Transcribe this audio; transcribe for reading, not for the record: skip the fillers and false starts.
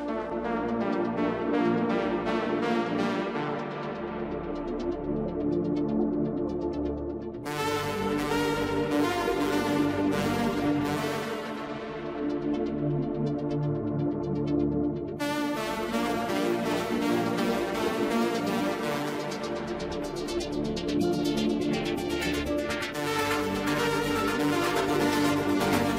(no speech)